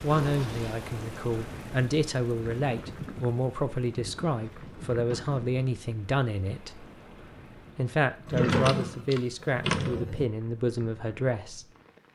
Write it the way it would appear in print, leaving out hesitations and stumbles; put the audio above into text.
One only I can recall, and it I will relate, or more properly describe, for there was hardly anything done in it. In fact, I was rather severely scratched with a pin in the bosom of her dress.